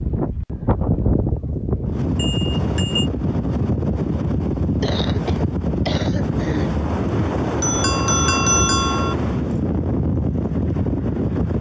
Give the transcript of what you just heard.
(no speech)